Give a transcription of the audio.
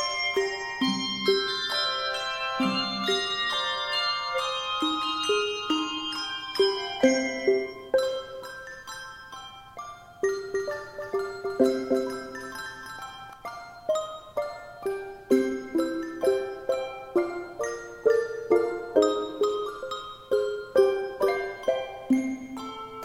(no speech)